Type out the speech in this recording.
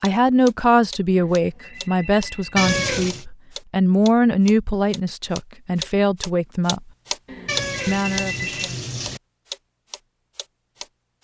I had no cause to be awake, my best was gone to sleep, and morn a new politeness took, and failed to wake them up. Manner of the